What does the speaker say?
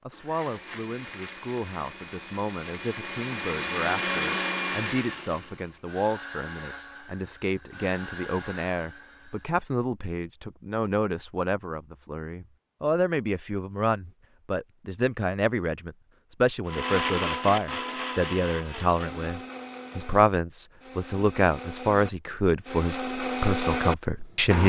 A swallow flew into the schoolhouse at this moment as if a kingbird were after it, and beat itself against the walls for a minute, and escaped again to the open air, but Captain Littlepage took no notice whatever of the flurry. "Oh, there may be a few of 'em run, but there's them kind in every regiment, especially when they first goes on a fire," said the other in a tolerant way. His province was to look out as far as he could for his personal comfort.